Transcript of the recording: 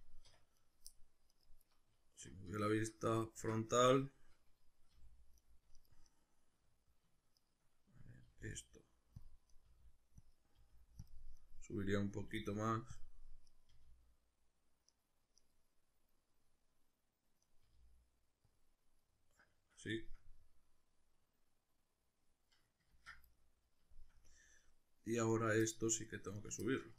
Si voy a la vista frontal, esto subiría un poquito más. Así. Y ahora esto sí que tengo que subirlo.